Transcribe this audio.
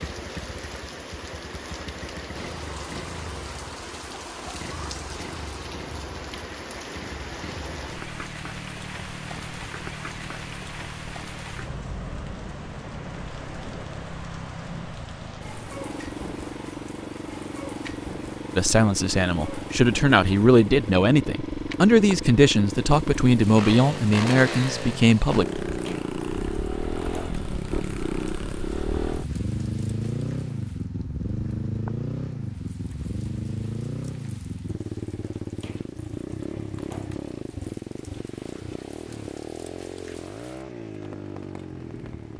To silence this animal, should it turn out he really did know anything. Under these conditions, the talk between de Morbihan and the Americans became public.